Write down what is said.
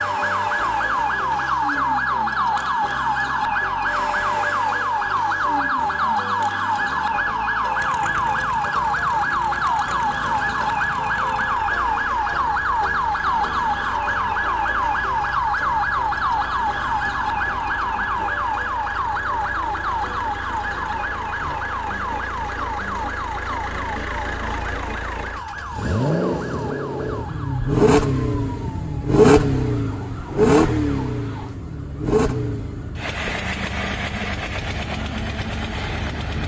(no speech)